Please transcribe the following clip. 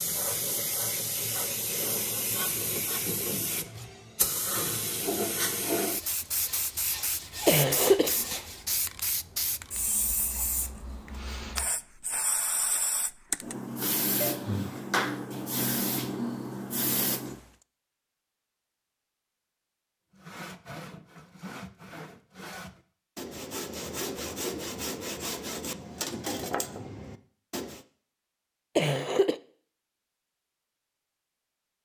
(no speech)